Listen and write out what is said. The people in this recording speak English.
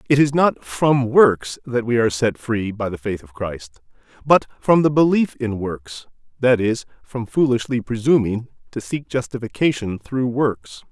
It is not from works that we are set free by the faith of Christ, but from the belief in works, that is, from foolishly presuming to seek justification through works.